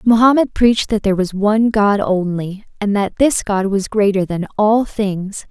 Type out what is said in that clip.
Muhammad preached that there was one God only, and that this God was greater than all things.